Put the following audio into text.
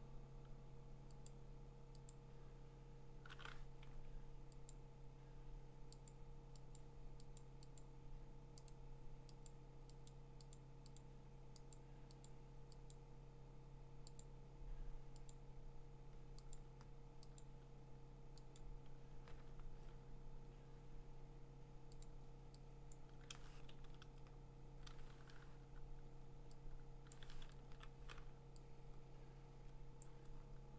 (no speech)